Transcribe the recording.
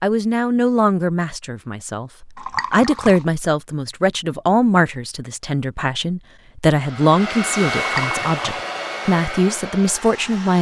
I was now no longer master of myself. I declared myself the most wretched of all martyrs to this tender passion, that I had long concealed it from its object. Matthews, that the misfortune of my